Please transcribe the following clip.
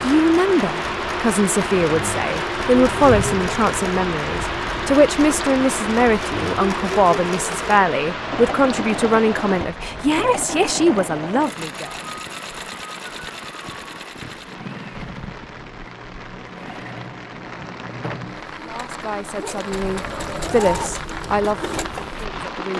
You remember, Cousin Sophia would say, and would follow some entrancing memories, to which Mr. and Mrs. Merrithew, Uncle Bob and Mrs. Fairley would contribute a running comment of, yes, she was a lovely girl. The last guy said suddenly, Phyllis, I love things at the